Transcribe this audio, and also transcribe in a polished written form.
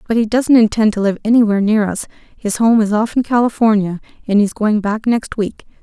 But he doesn't intend to live anywhere near us. His home is off in California, and he's going back next week.